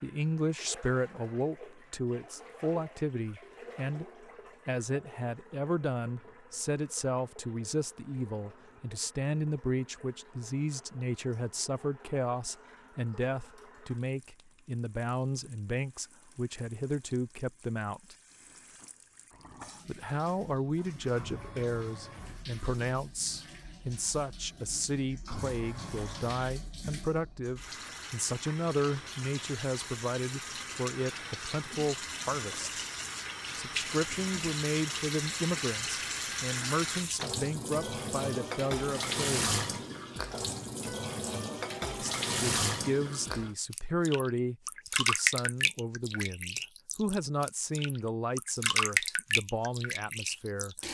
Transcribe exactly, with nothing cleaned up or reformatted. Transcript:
the English spirit awoke to its full activity, and, as it had ever done, set itself to resist the evil and to stand in the breach which diseased nature had suffered chaos and death to make in the bounds and banks which had hitherto kept them out. But how are we to judge of errors and pronounce in such a city plague will die unproductive, in such another nature has provided for it a plentiful harvest? Subscriptions were made for the immigrants, and merchants bankrupt by the failure of trade, which gives the superiority to the sun over the wind. Who has not seen the lightsome earth, the balmy atmosphere,